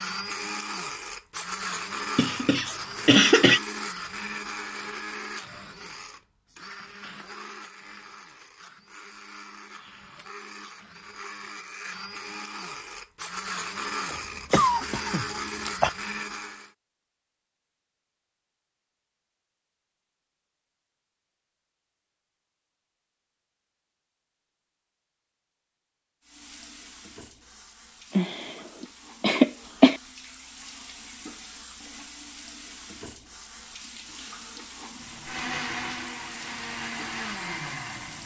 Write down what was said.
(no speech)